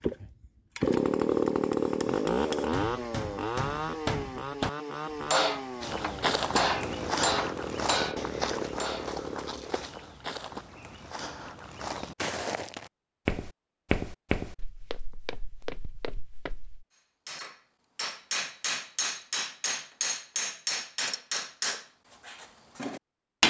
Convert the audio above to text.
(no speech)